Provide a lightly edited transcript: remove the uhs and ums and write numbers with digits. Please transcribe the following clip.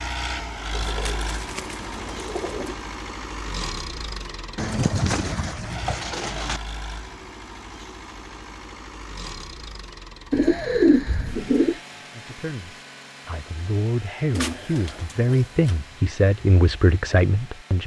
By the Lord Harry, here's the very thing, he said in whispered excitement.